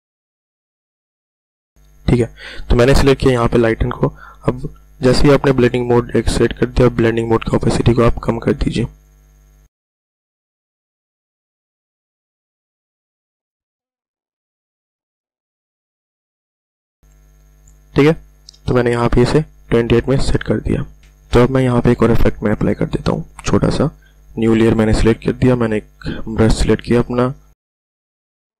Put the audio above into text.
ठीक है, तो मैंने सिलेक्ट किया यहाँ पे लाइटन को। अब जैसे ही आपने ब्लेंडिंग मोड एक सेट कर दिया, ब्लेंडिंग मोड का ओपेसिटी को आप कम कर दीजिए। ठीक है, तो मैंने यहाँ पे इसे 28 में सेट कर दिया। तो अब मैं यहाँ पे एक और इफेक्ट में अप्लाई कर देता हूँ, छोटा सा न्यू लेयर मैंने सिलेक्ट कर दिया। मैंने एक ब्रश सिलेक्ट किया अपना,